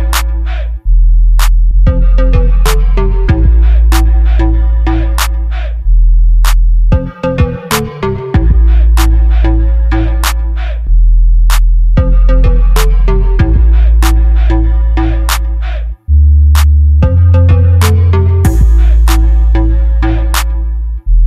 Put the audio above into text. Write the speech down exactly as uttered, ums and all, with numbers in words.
(no speech)